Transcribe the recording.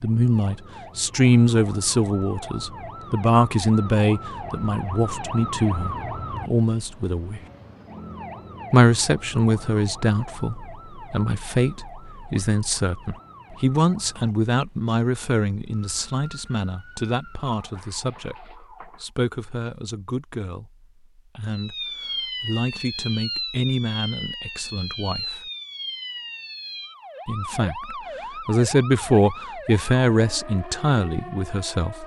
The moonlight streams over the silver waters. The bark is in the bay that might waft me to her, almost with a wish. My reception with her is doubtful, and my fate is then certain. He once, and without my referring in the slightest manner to that part of the subject, spoke of her as a good girl and likely to make any man an excellent wife. In fact, as I said before, the affair rests entirely with herself.